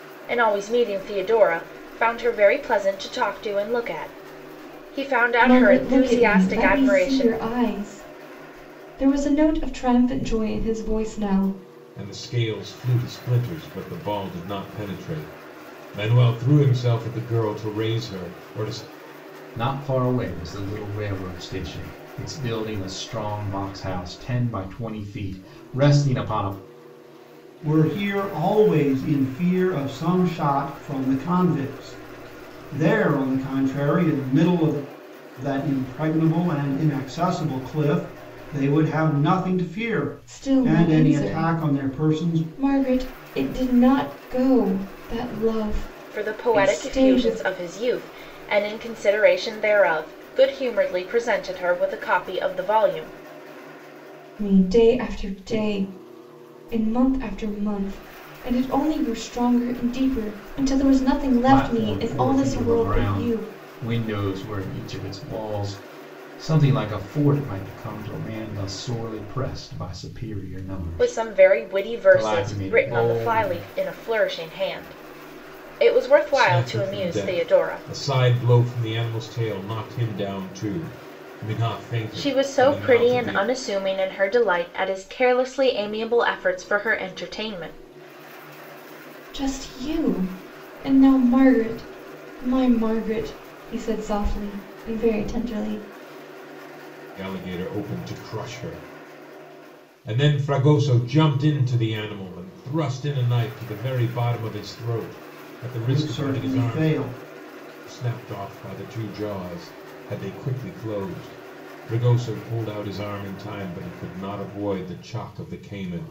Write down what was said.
and always meeting Theodora, found her very pleasant to talk to and look at. He found out her enthusiastic admiration. Your eyes. There was a note of triumphant joy in his voice now. And the scales flew to splinters, but the ball did not penetrate. Manuel threw himself at the girl to raise her, or to... Not far away was the little railroad station, its building a strong box house 10 by 20 feet, resting upon a... We're here always in fear of some shot from the convicts. There, on the contrary, in the middle of that impregnable and inaccessible cliff, they would have nothing to fear. Still, and any attack on their persons. Margaret, it did not go, that love. For the poetic effusions of his youth, and in consideration thereof, good-humoredly presented her with a copy of the volume. Day after day, and month after month, and it only grew stronger and deeper until there was nothing left me in all this world but you. Windows were in each of its walls. Something like a fort it might become to a man thus sorely pressed by superior numbers. With some very witty verses written on the flyleaf in a flourishing hand. It was worthwhile to amuse Theodora. A side blow from the animal's tail knocked him down too. She was so pretty and unassuming in her delight at his carelessly amiable efforts for her entertainment. Just you, and now Margaret, my Margaret, he said softly and very tenderly. The alligator opened to crush her. And then Fragoso jumped into the animal and thrust in a knife to the very bottom of his throat, at the risk of hurting his arm. Snapped off by the two jaws, had they quickly closed. Fragoso pulled out his arm in time, but he could not avoid the chock of the cayman.